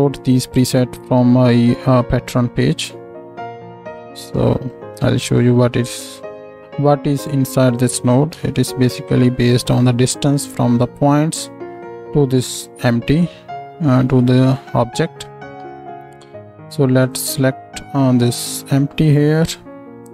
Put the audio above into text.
these presets from my Patreon page. So I'll show you what is inside this node. It is basically based on the distance from the points to this empty to the object. So let's select on this empty here